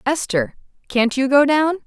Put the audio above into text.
Esther, can't you go down?